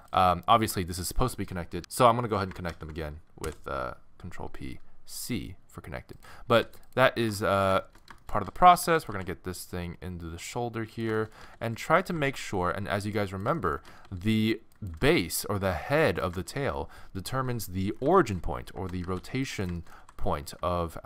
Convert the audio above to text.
Obviously this is supposed to be connected, so I'm going to go ahead and connect them again with Control P C for connected. But that is part of the process. We're going to get this thing into the shoulder here and try to make sure, and as you guys remember, the base or the head of the tail determines the origin point or the rotation point of